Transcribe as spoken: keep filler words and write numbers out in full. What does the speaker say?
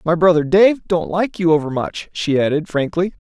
My brother Dave don't like you over much," she added frankly.